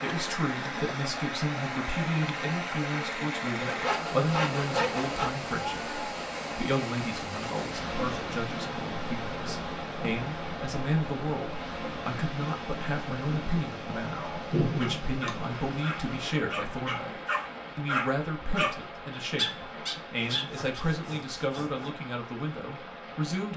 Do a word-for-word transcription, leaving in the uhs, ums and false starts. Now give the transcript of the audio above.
It was true that Miss Gibson had repudiated any feelings towards Reuben other than those of old-time friendship; but young ladies are not always impartial judges of their own feelings, and, as a man of the world, I could not but have my own opinion of the matter, which opinion I believed to be shared by Thorndyke, whom he rather penitent and ashamed, and, as I presently discovered on looking out of the window, resumed